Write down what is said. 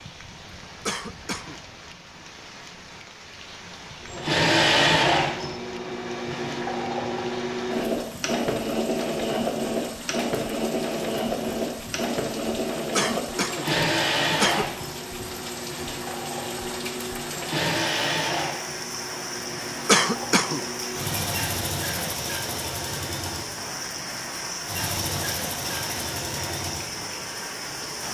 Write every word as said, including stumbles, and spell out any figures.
(no speech)